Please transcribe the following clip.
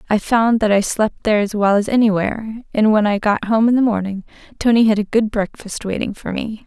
I found that I slept there as well as anywhere, and when I got home in the morning, Tony had a good breakfast waiting for me.